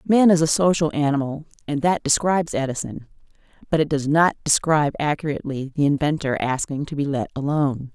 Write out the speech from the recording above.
Man is a social animal, and that describes Edison, but it does not describe accurately the inventor asking to be let alone.